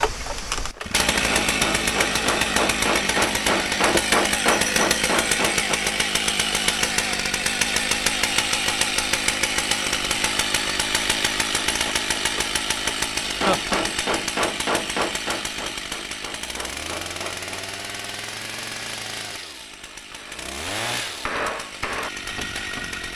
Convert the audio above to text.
(no speech)